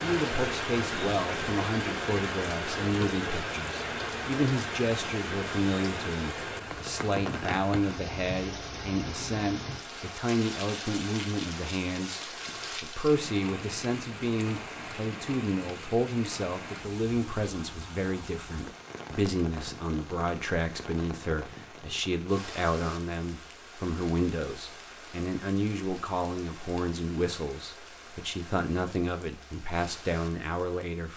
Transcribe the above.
knew the Pope's face well from 100 photographs and movie pictures. Even his gestures were familiar to him. The slight bowing of the head in assent, the tiny eloquent movement of the hands. But Percy, with a sense of being platitudinal, told himself that the living presence was very different. Busyness on the broad tracks beneath her as she had looked out on them from her windows, and an unusual calling of horns and whistles, but she thought nothing of it and passed down an hour later